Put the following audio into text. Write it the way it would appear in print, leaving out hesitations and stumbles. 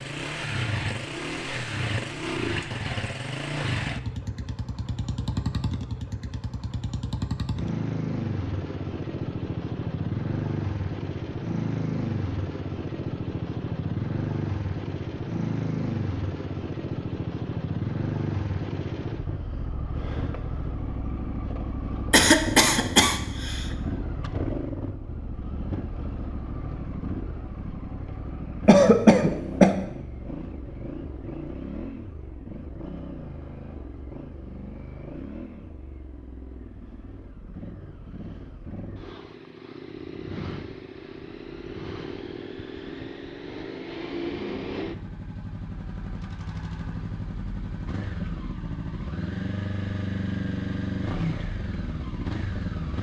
(no speech)